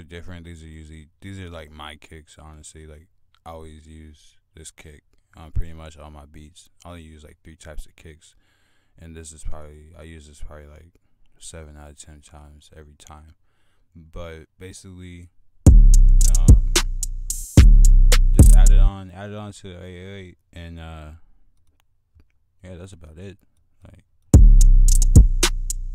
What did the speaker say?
different. These are like my kicks, honestly. Like, I always use this kick on pretty much all my beats. I only use like 3 types of kicks, and I use this probably like 7 out of 10 times every time. But basically, just add it on to the 808, and yeah, that's about it. Like,